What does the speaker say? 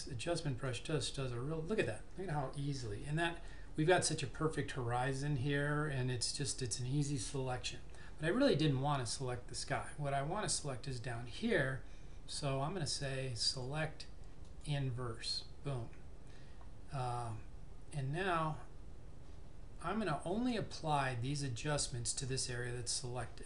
adjustment brush just does a real, look at that, look at how easily, and that we've got such a perfect horizon here, and it's an easy selection. But I really didn't want to select the sky. What I want to select is down here, so I'm going to say select inverse, boom. And now I'm going to only apply these adjustments to this area that's selected.